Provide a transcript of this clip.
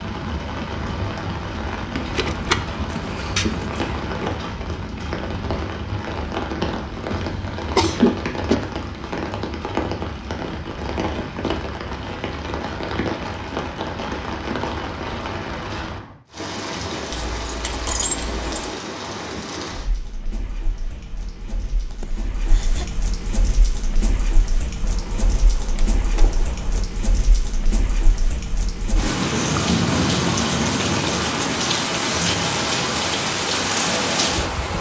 (no speech)